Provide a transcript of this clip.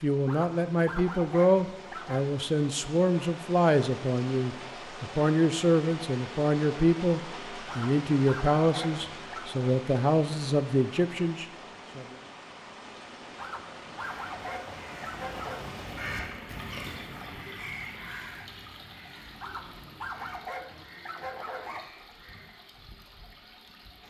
you will not let my people go, I will send swarms of flies upon you, upon your servants and upon your people, and into your palaces, so that the houses of the Egyptians